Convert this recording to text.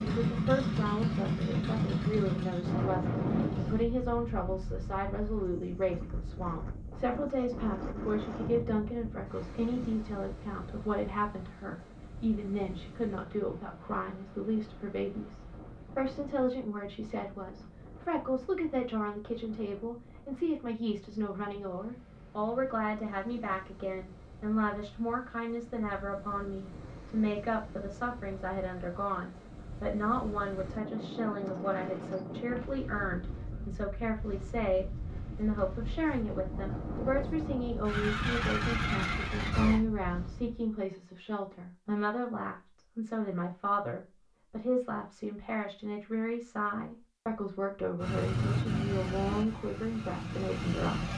This is the first round of something three would have never said less. Putting his own troubles aside resolutely, Rafe would swamp. Several days passed before she could give Duncan and Freckles any detailed account of what had happened to her. Even then, she could not do it without crying as the least of her babies. First intelligent word she said was, "Freckles, look at that jar on the kitchen table and see if my yeast is no running o'er." All were glad to have me back again, and lavished more kindness than ever upon me, to make up for the sufferings I had undergone. But not one would touch a shilling of what I had so cheerfully earned and so carefully saved, in the hope of sharing it with them. The birds were singing over the vacant pastures and flying around, seeking places of shelter. My mother laughed, and so did my father, but his laugh soon perished in a dreary sigh. Freckles worked over her until she drew a long, quivering breath and opened her eyes.